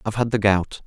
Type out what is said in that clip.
I've had the gout.